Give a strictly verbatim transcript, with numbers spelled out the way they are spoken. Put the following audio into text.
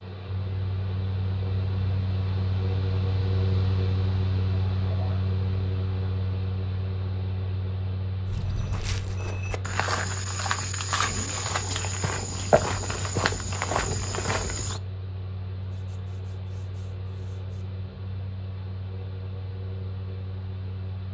(no speech)